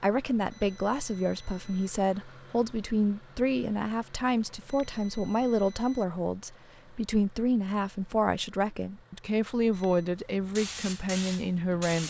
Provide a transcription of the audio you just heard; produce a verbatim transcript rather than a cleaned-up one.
I reckon that big glass of yours, Puffin," he said, "holds between three and a half times to four times what my little tumbler holds. Between three and a half and four, I should reckon." She carefully avoided every companion in her ramble.